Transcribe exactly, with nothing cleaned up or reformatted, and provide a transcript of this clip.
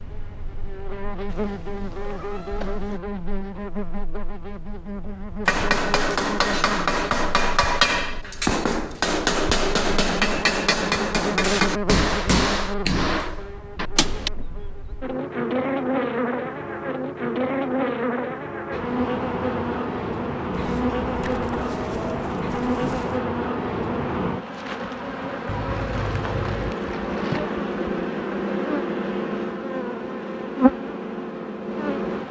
(no speech)